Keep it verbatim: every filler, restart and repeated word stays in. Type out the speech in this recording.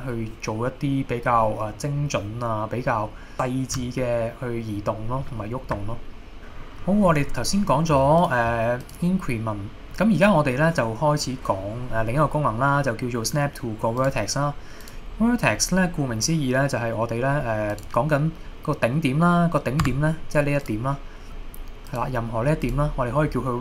去做一啲比較誒精準啊、比較細緻嘅去移動咯，同埋喐動咯。好，我哋頭先講咗誒 increment， 咁而家我哋咧就開始講誒另一個功能啦，就叫做 snap to 個 vertex 啦。vertex 咧顧名思義咧就係我哋咧誒講緊個頂點啦，個頂點咧即係呢一點啦，係啦，任何呢一點啦，我哋可以叫佢